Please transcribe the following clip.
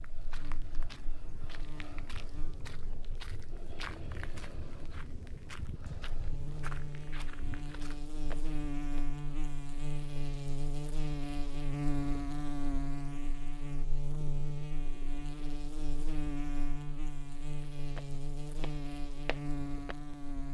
(no speech)